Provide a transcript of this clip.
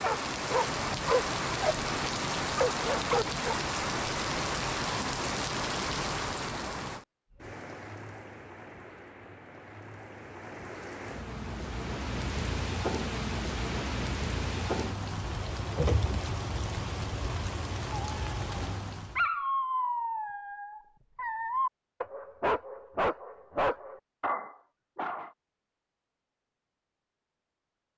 (no speech)